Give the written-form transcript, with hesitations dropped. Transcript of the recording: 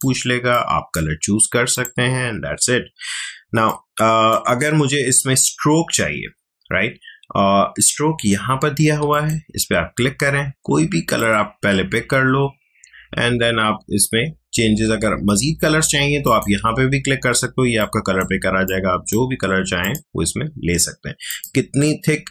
पूछ लेगा, आप कलर चूज कर सकते हैं एंड दैट्स इट। नाउ अगर मुझे इसमें स्ट्रोक चाहिए, राइट, स्ट्रोक यहाँ पर दिया हुआ है, इस पर आप क्लिक करें, कोई भी कलर आप पहले पिक कर लो एंड देन आप इसमें चेंजेस, अगर मजीद कलर्स चाहिए तो आप यहाँ पे भी क्लिक कर सकते हो, ये आपका कलर पिकर आ जाएगा, आप जो भी कलर चाहें वो इसमें ले सकते हैं। कितनी थिक